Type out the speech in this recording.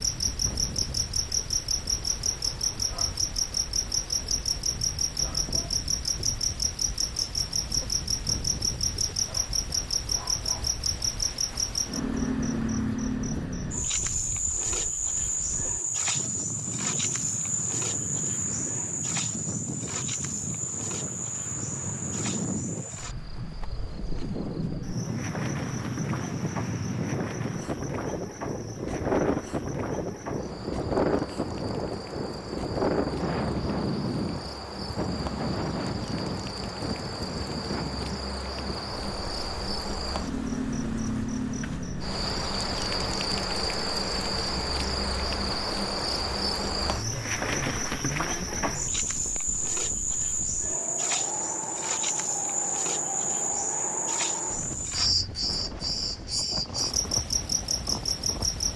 (no speech)